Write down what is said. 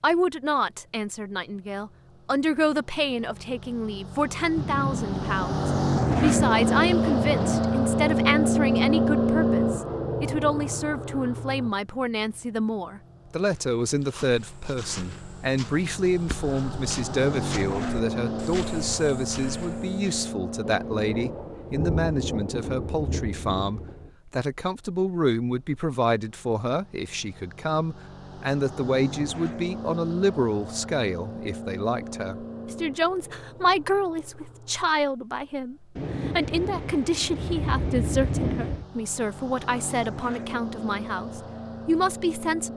"I would not," answered Nightingale, "undergo the pain of taking leave for £10,000. Besides, I am convinced, instead of answering any good purpose, it would only serve to inflame my poor Nancy the more." The letter was in the third person, and briefly informed Mrs. Durbeyfield that her daughter's services would be useful to that lady in the management of her poultry farm, that a comfortable room would be provided for her if she could come, and that the wages would be on a liberal scale if they liked her. "Mr. Jones, my girl is with child by him, and in that condition he hath deserted her. Me, sir, for what I said upon account of my house. You must be sensible